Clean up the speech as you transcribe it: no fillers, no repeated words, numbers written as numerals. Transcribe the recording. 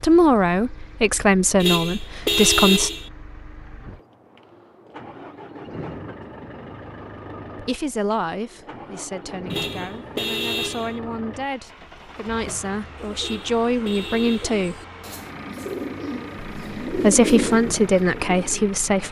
"Tomorrow?" exclaimed Sir Norman, "If he's alive," he said, turning to go, "then I never saw anyone dead. Good night, sir. I wish you joy when you bring him to." As if he fancied in that case he was safe